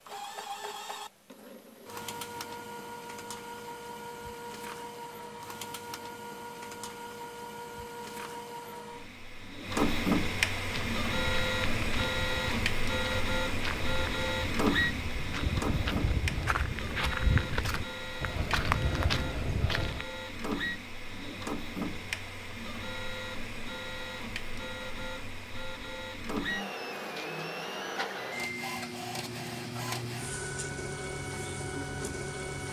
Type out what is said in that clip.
(no speech)